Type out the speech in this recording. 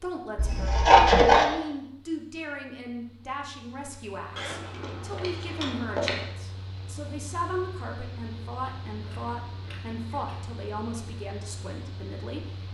Don't let's hurry. I mean, do daring and dashing rescue acts till we've given her a chance. So they sat on the carpet and fought and fought and fought till they almost began to squint, admittedly,